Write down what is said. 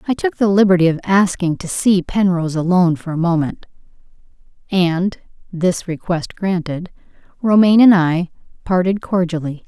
I took the liberty of asking to see Penrose alone for a moment. And, this request granted, Romaine and I parted cordially.